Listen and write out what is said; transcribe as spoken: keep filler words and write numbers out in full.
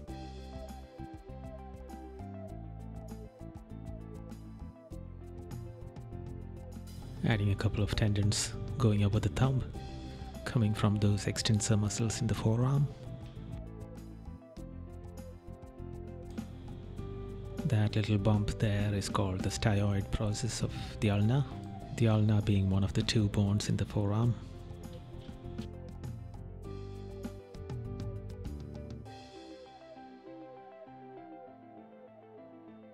Adding a couple of tendons going over the thumb, coming from those extensor muscles in the forearm. That little bump there is called the styoid process of the ulna, the ulna being one of the two bones in the forearm.